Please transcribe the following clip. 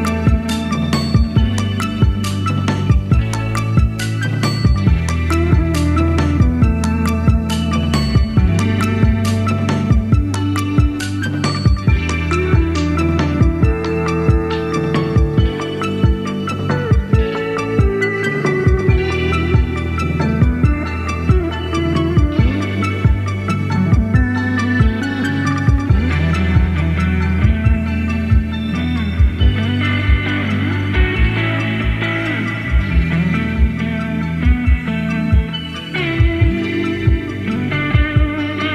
(no speech)